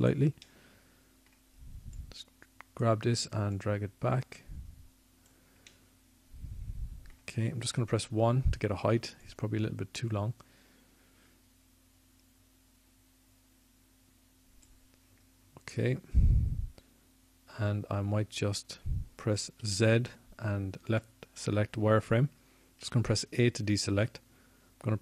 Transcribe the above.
lightly. Just grab this and drag it back. Okay, I'm just going to press 1 to get a height. He's probably a little bit too long. Okay, and I might just press Z and left select wireframe. Just going to press A to deselect. I'm going to